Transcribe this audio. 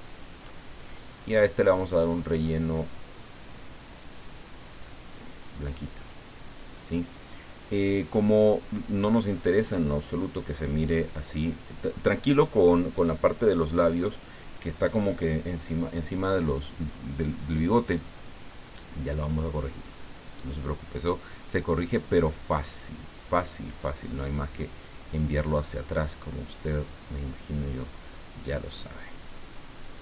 Y a este le vamos a dar un relleno blanquito, ¿sí? Como no nos interesa en lo absoluto que se mire así, tranquilo con la parte de los labios que está como que encima de del bigote, ya lo vamos a corregir, no se preocupe, eso se corrige, pero fácil, no hay más que enviarlo hacia atrás, como usted, me imagino yo, ya lo sabe.